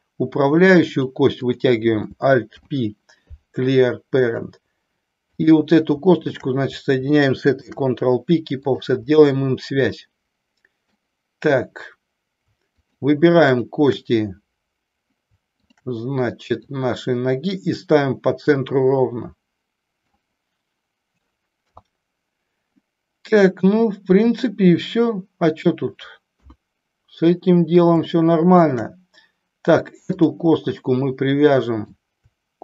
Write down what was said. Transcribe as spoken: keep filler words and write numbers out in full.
Управляющую кость вытягиваем Alt-P, Clear Parent. И вот эту косточку, значит, соединяем с этой Control-P, Keep Offset, делаем им связь. Так, выбираем кости, значит, нашей ноги и ставим по центру ровно. Так, ну, в принципе, и все. А что тут? С этим делом все нормально. Так, эту косточку мы привяжем